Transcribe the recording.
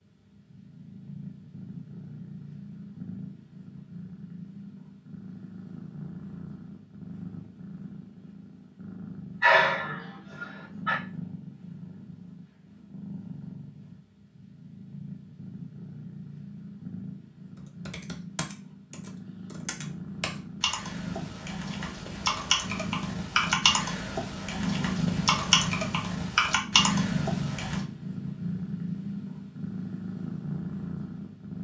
(no speech)